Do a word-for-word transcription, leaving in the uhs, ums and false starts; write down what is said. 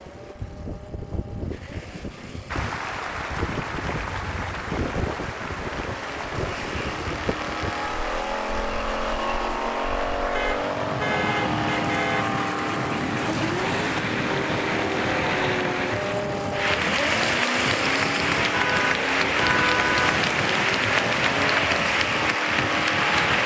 (no speech)